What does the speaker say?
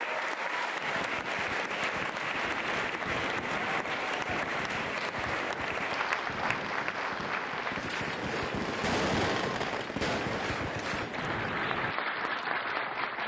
(no speech)